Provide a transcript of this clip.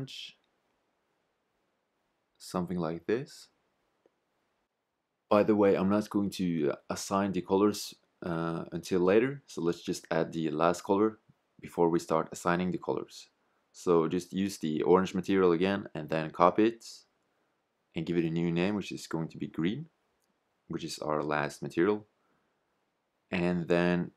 something like this. By the way, I'm not going to assign the colors until later, so let's just add the last color before we start assigning the colors. So just use the orange material again and then copy it and give it a new name, which is going to be green, which is our last material. And then